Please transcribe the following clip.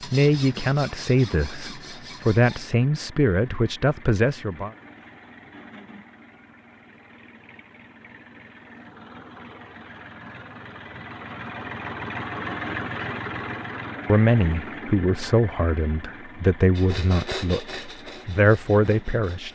Nay, ye cannot say this, for that same Spirit which doth possess your body were many who were so hardened that they would not look. Therefore they perished.